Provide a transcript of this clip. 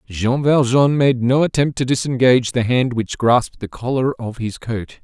Jean Valjean made no attempt to disengage the hand which grasped the collar of his coat.